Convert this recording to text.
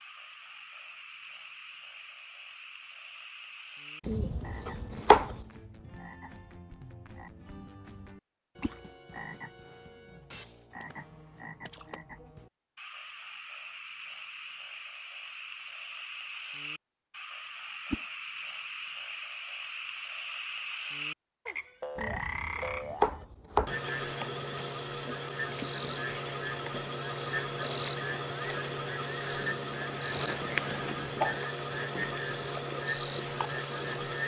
(no speech)